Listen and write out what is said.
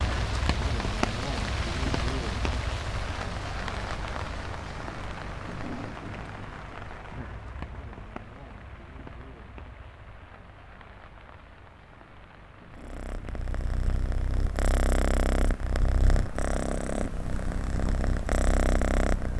(no speech)